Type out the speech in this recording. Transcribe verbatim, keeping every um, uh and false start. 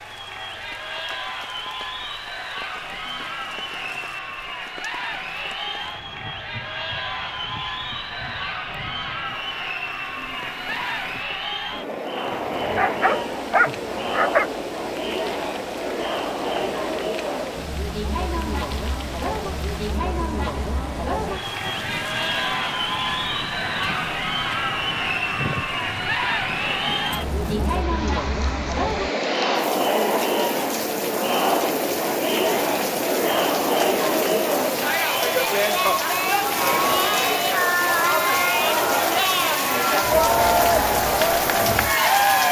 (no speech)